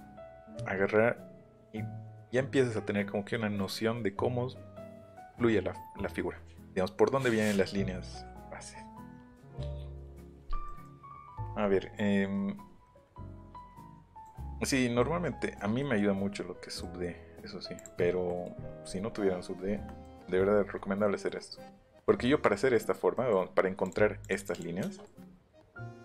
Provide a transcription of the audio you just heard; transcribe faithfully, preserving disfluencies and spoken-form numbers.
agarrar y ya empiezas a tener como que una noción de cómo fluye la, la figura. Digamos, por dónde vienen las líneas base. A ver, eh, sí, normalmente a mí me ayuda mucho lo que es sub D, eso sí, pero si no tuvieran sub D, de verdad es recomendable hacer esto. Porque yo para hacer esta forma, para encontrar estas líneas,